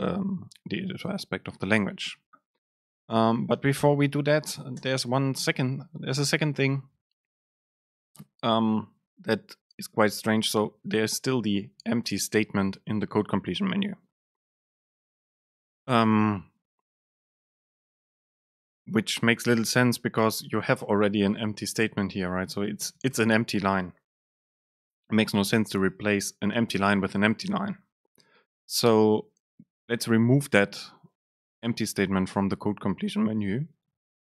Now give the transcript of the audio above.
the editor aspect of the language. But before we do that, there's a second thing that is quite strange. So there's still the empty statement in the code completion menu, which makes little sense because you have already an empty statement here, right? So it's an empty line. It makes no sense to replace an empty line with an empty line. So let's remove that empty statement from the code completion menu